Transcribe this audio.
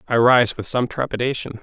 I rise with some trepidation.